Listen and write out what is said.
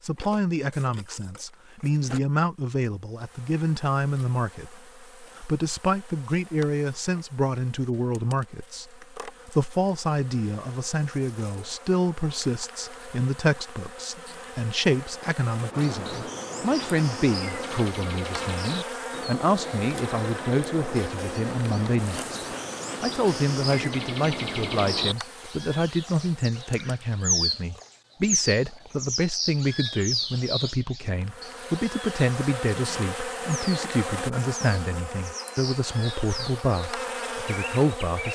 Supply in the economic sense means the amount available at the given time in the market. But despite the great area since brought into the world markets, the false idea of a century ago still persists in the textbooks and shapes economic reasoning. My friend B called on me this morning and asked me if I would go to a theatre with him on Monday next. I told him that I should be delighted to oblige him, but that I did not intend to take my camera with me. B said that the best thing we could do when the other people came would be to pretend to be dead asleep and too stupid to understand anything, though with a small portable bath, because a cold bath is